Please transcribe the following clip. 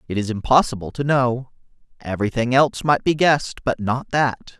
It is impossible to know. Everything else might be guessed, but not that.